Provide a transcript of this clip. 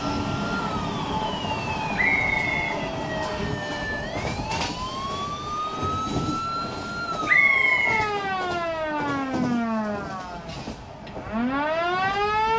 (no speech)